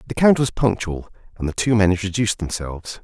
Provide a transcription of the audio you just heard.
The Count was punctual, and the two men introduced themselves.